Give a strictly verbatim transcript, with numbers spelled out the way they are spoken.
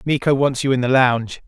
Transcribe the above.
Miko wants you in the lounge.